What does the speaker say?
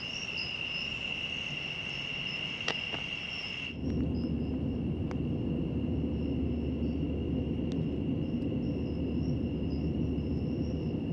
(no speech)